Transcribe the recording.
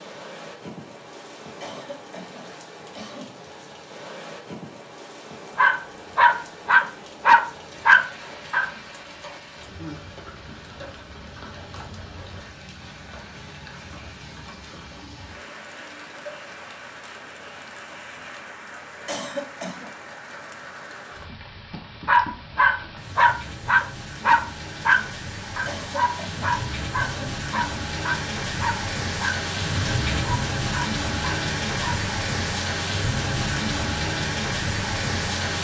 (no speech)